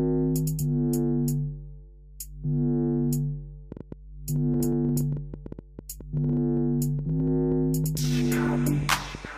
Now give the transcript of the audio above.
(no speech)